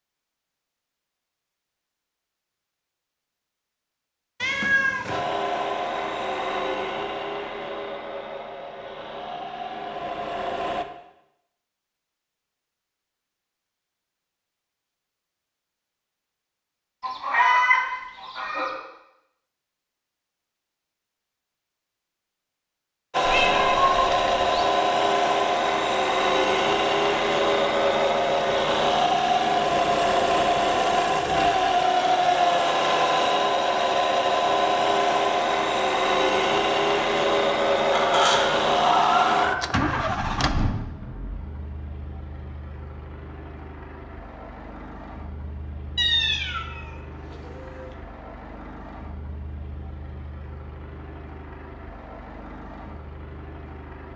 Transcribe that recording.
(no speech)